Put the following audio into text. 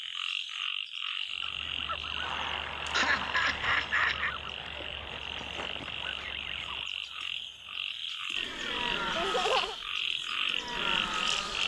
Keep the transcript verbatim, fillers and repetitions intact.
(no speech)